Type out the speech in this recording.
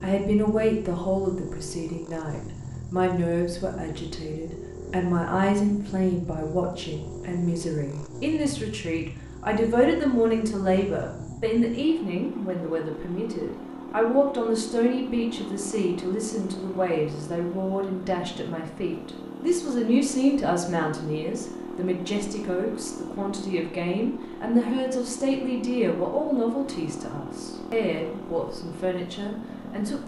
I had been awake the whole of the preceding night. My nerves were agitated, and my eyes inflamed by watching and misery. In this retreat, I devoted the morning to labour, but in the evening, when the weather permitted, I walked on the stony beach of the sea to listen to the waves as they roared and dashed at my feet. This was a new scene to us mountaineers. The majestic oaks, the quantity of game, and the herds of stately deer were all novelties to us. I prepared, bought some furniture, and took